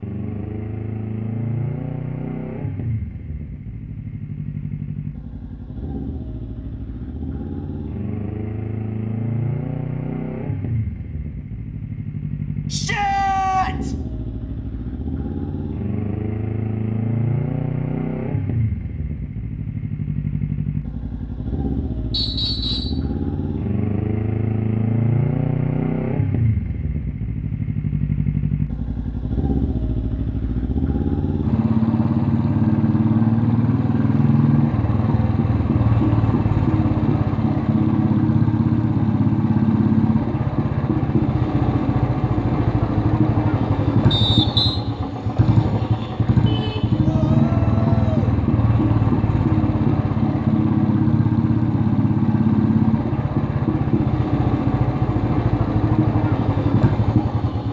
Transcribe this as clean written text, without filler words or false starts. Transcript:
Shit!